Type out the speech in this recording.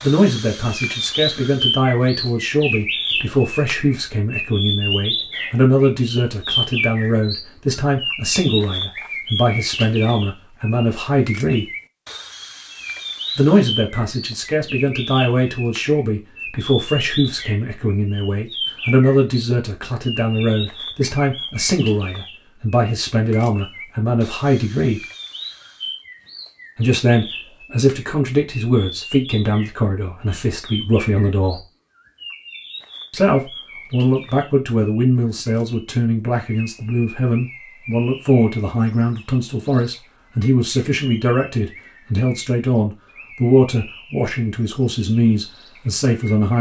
The noise of their passage had scarce begun to die away towards Shoreby before fresh hoofs came echoing in their wake, and another deserter clattered down the road, this time a single rider, and by his splendid armour a man of high degree. The noise of their passage had scarce begun to die away towards Shoreby before fresh hoofs came echoing in their wake, and another deserter clattered down the road, this time a single rider, and by his splendid armour a man of high degree. And just then, as if to contradict his words, feet came down the corridor, and a fist beat roughly on the door. South, one looked backward to where the windmill sails were turning black against the blue of heaven, one looked forward to the high ground of Tunstall Forest, and he was sufficiently directed, and held straight on, the water washing to his horse's knees, as safe as on a